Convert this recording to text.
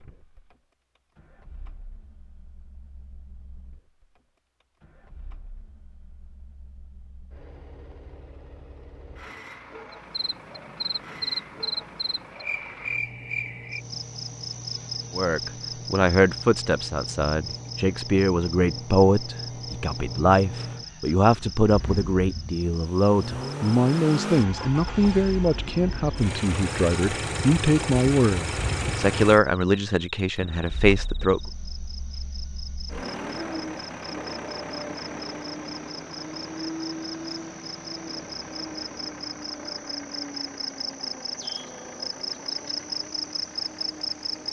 Work. When I heard footsteps outside. Shakespeare was a great poet. He copied life. But you have to put up with a great deal of low tone. You mind those things, and nothing very much can't happen to you, Hoopdriver. You take my word. Secular and religious education had effaced the throat.